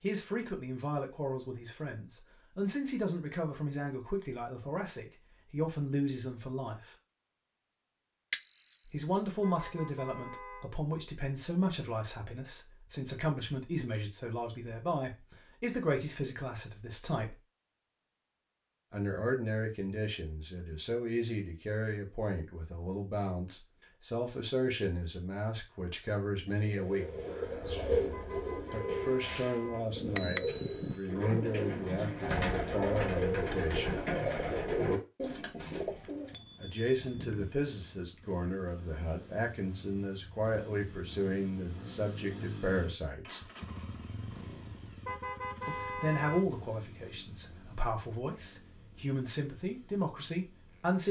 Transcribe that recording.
He is frequently in violent quarrels with his friends, and since he doesn't recover from his anger quickly like the thoracic, he often loses them for life. His wonderful muscular development, upon which depends so much of life's happiness, since accomplishment is measured so largely thereby, is the greatest physical asset of this type. Under ordinary conditions, it is so easy to carry a point with a little bounce. Self-assertion is a mask which covers many a weak. At first turn last night, the remainder of the afternoon followed an invitation. Adjacent to the physicist corner of the hut, Atkinson is quietly pursuing the subject of parasites. Then have all the qualifications: a powerful voice, human sympathy, democracy, and